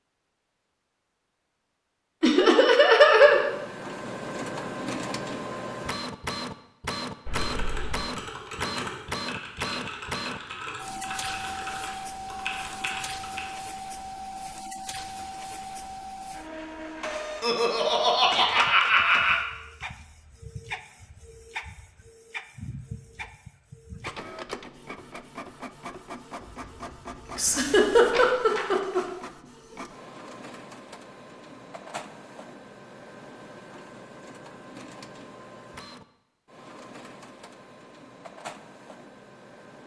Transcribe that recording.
(no speech)